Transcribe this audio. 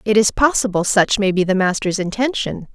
It is possible such may be the master's intention.